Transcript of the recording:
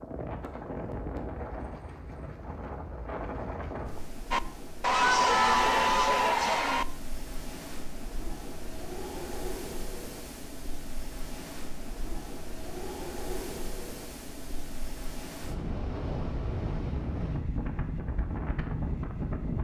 (no speech)